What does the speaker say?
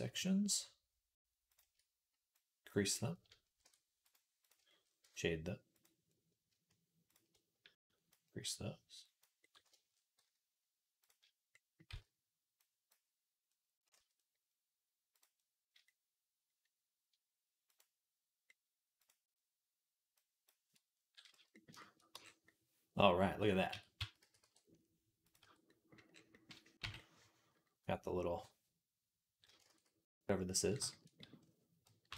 sections, crease them, shade them, crease those. All right, look at that. Got the little, whatever this is.